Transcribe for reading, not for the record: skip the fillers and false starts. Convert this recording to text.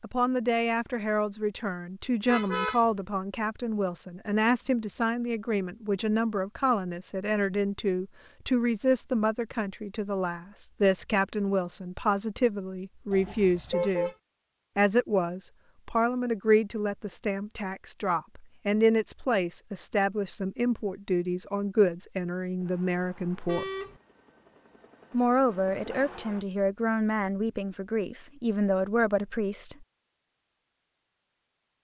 Upon the day after Harold's return 2 gentlemen called upon Captain Wilson and asked him to sign the agreement which a number of colonists had entered into to resist the mother country to the last. This Captain Wilson positively refused to do. As it was, Parliament agreed to let the stamp tax drop, and in its place establish some import duties on goods entering the American port. Moreover, it irked him to hear a grown man weeping for grief, even though it were but a priest.